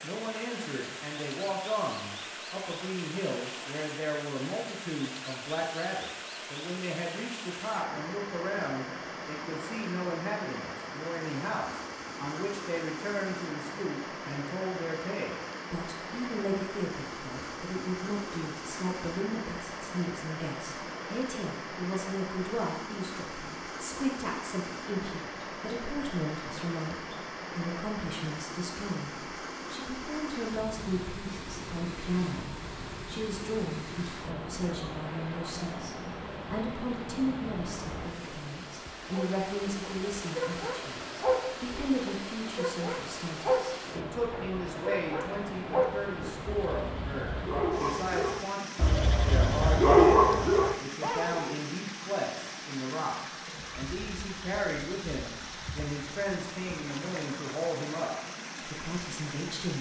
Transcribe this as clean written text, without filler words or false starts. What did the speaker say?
No one answered, and they walked on, up a green hill, where there were multitudes of black rabbits. But when they had reached the top and looked around, they could see no inhabitants, nor any house, on which they returned to the stoop and told their tale. But even Lady Theobald thought that it would not do to slide below the passage news and guest. Here, who was in the boudoir eavesdropping, squeaked out something impudent, but a portmanteau was remarked, and accomplishments displayed. She performed her last new pieces upon the piano. She was drawn into conversation by her hostess, and upon the timid modesty of the parents, and the reverence of the listening attitudes, defended her future social status. He took in this way 20 or 30 score of her, besides quantities of their hard wood, which were found in deep clefts in the rock, and these he carried with him when his friends came in the morning to haul him up. The parties engaged in